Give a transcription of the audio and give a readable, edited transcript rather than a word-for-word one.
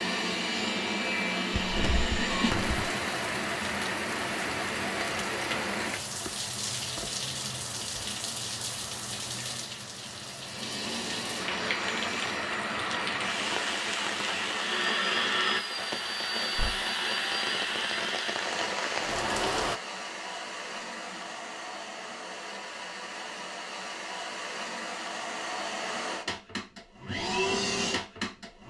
(no speech)